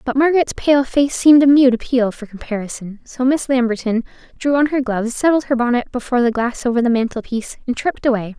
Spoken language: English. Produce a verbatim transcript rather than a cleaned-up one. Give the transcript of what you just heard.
But Margaret's pale face seemed a mute appeal for comparison, so Miss Lamberton drew on her gloves, settled her bonnet before the glass over the mantelpiece, and tripped away.